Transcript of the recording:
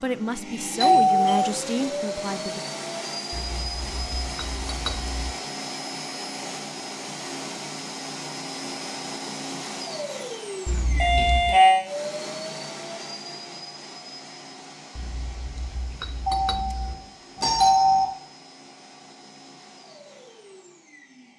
But it must be so, Your Majesty, replied the